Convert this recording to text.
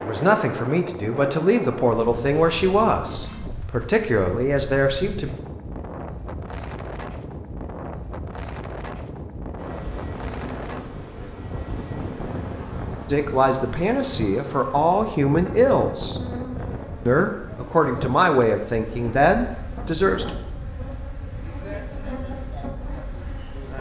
There was nothing for me to do but to leave the poor little thing where she was, particularly as there seemed to be lies the panacea for all human ills. According to my way of thinking, then, deserves to